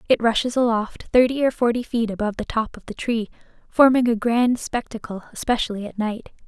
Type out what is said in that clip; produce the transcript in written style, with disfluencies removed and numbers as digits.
It rushes aloft 30 or 40 feet above the top of the tree, forming a grand spectacle, especially at night.